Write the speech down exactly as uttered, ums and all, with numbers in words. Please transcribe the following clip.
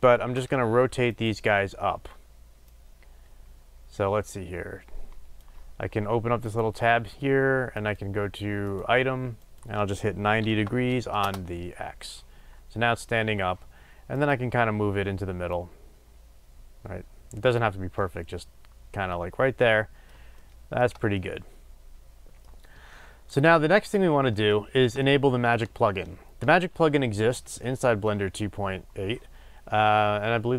but I'm just going to rotate these guys up. So let's see here. I can open up this little tab here, and I can go to item, and I'll just hit ninety degrees on the X. So now it's standing up, and then I can kind of move it into the middle. Right? It doesn't have to be perfect, just kind of like right there. That's pretty good. So now the next thing we want to do is enable the Magic plugin. The Magic plugin exists inside Blender two point eight, uh, and I believe